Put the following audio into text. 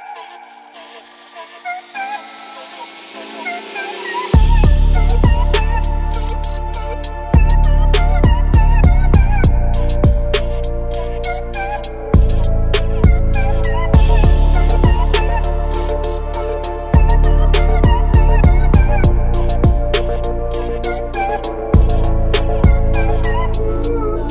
(no speech)